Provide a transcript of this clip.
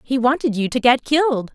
He wanted you to get killed.